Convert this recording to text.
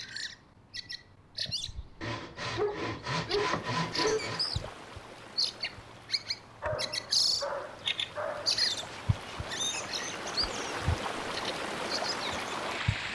(no speech)